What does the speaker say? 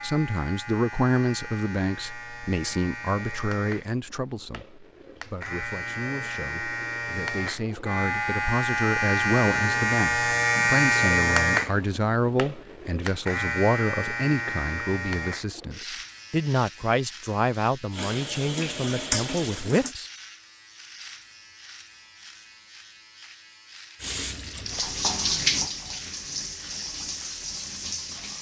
Sometimes the requirements of the banks may seem arbitrary and troublesome, but reflection will show that they safeguard the depositor as well as the bank. Plants in the room are desirable, and vessels of water of any kind will be of assistance. Did not Christ drive out the money changers from the temple with whips?